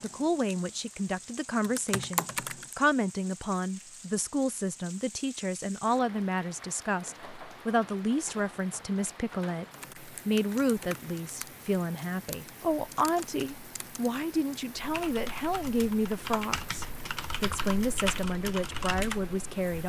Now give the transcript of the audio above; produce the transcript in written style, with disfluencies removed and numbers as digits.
the cool way in which she conducted the conversation, commenting upon the school system, the teachers, and all other matters discussed, without the least reference to Miss Picolet, made Ruth, at least, feel unhappy. "Oh, Auntie, why didn't you tell me that Helen gave me the frocks?" explained the system under which Briarwood was carried